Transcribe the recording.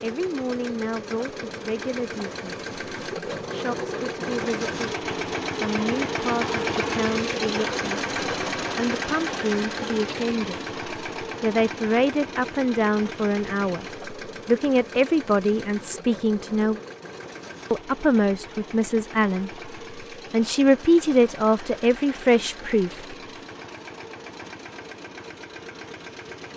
Every morning now brought its regular duties. Shops were to be visited, some new part of the town to be looked at, and the pump room to be attended, where they paraded up and down for an hour, looking at everybody and speaking to no one, uppermost with Mrs. Allen, and she repeated it after every fresh proof.